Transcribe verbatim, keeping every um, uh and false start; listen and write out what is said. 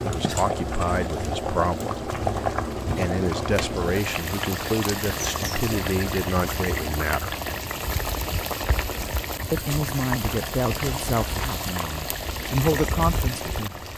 was occupied with this problem, and in his desperation he concluded that stupidity did not greatly matter. It in his mind to get Belle to himself for half an hour and hold a conference with him